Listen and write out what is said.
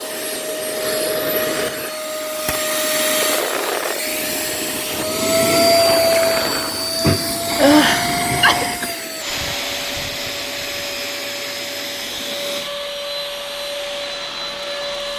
(no speech)